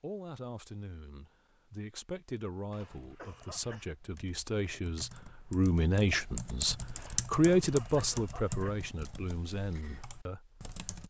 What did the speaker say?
All that afternoon, the expected arrival of the subject of Eustatia's ruminations created a bustle of preparation at Bloom's End.